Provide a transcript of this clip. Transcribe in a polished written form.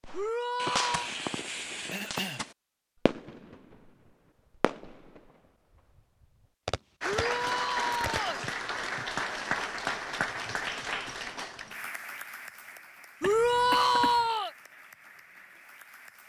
(no speech)